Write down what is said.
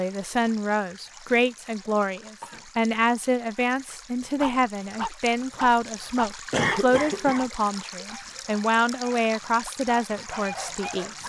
The sun rose, great and glorious, and as it advanced into the heaven, a thin cloud of smoke floated from a palm tree and wound away across the desert towards the east.